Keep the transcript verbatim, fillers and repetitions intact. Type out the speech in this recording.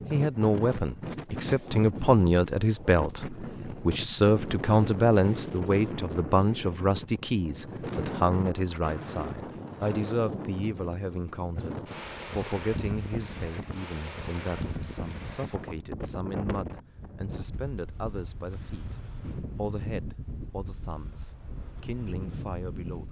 He had no weapon, excepting a poniard at his belt, which served to counterbalance the weight of the bunch of rusty keys that hung at his right side. I deserved the evil I have encountered, for forgetting his fate even in that of his son. Suffocated some in mud, and suspended others by the feet, or the head, or the thumbs, kindling fire below them.